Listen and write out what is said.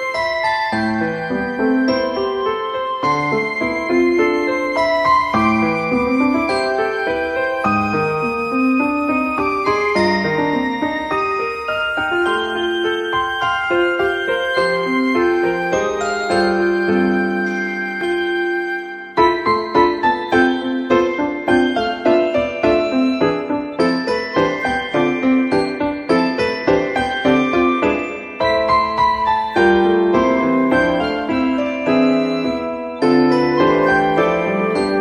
(no speech)